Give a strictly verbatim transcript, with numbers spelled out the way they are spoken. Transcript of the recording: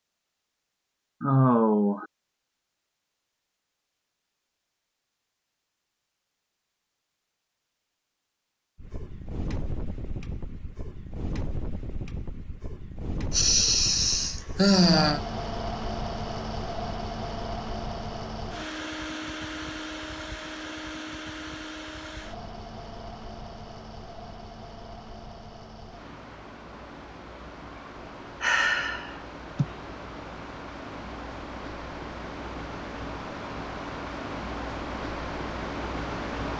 Oh. Ah.